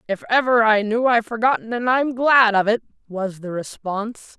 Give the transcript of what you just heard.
"If ever I knew I've forgotten, and I'm glad of it," was the response.